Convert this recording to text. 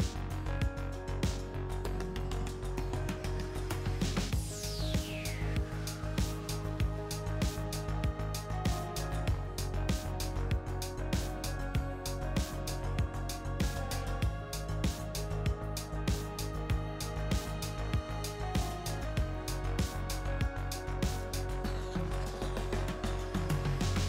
(no speech)